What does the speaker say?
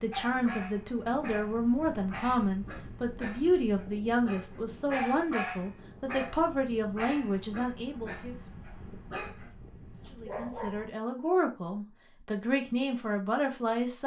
The charms of the two elder were more than common, but the beauty of the youngest was so wonderful that the poverty of language is unable to express it. Considered allegorical. The Greek name for a butterfly is